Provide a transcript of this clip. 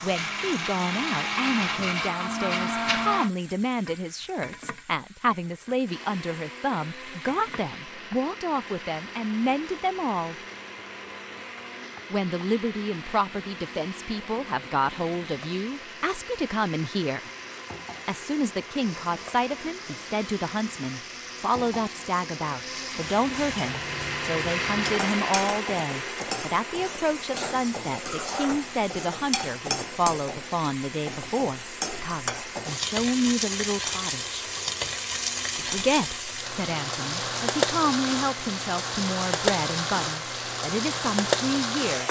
When he'd gone out, Anna came downstairs, calmly demanded his shirts, and, having the slavey under her thumb, got them, walked off with them, and mended them all. When the Liberty and Property Defense people have got hold of you, ask me to come and hear." As soon as the king caught sight of him, he said to the huntsmen, "Follow that stag about, but don't hurt him." So they hunted him all day. But at the approach of sunset, the king said to the hunter who had followed the fawn the day before, "Come and show me the little cottage." "Forget," said Anthony, as he calmly helped himself to more bread and butter, "that it is some 3 years